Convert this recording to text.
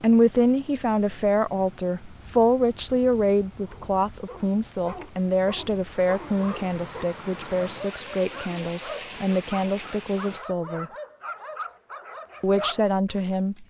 And within he found a fair altar, full richly arrayed with cloth of clean silk, and there stood a fair clean candlestick, which bare 6 great candles, and the candlestick was of silver. The witch said unto him,